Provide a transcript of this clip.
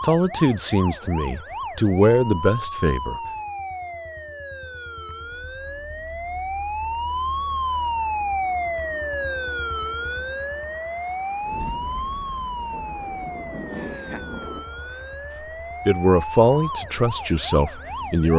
Solitude seems to me to wear the best favor. It were a folly to trust yourself in your